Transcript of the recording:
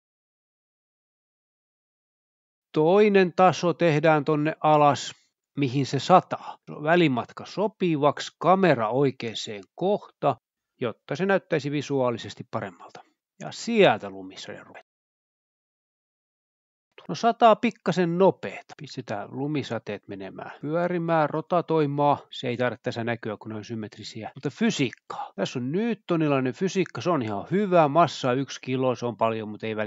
Toinen taso tehdään tonne alas, mihin se sataa. Välimatka sopivaksi, kamera oikeaan kohtaan, jotta se näyttäisi visuaalisesti paremmalta. Ja sieltä lumisade ruvetaan. No sataa pikkasen nopeeta. Pistetään lumisateet menemään pyörimään, rotatoimaan. Se ei taida tässä näkyä, kun ne on symmetrisiä. Mutta fysiikkaa. Tässä on newtonilainen fysiikka, se on ihan hyvä. Massa 1 kilo, se on paljon, mutta ei väliä.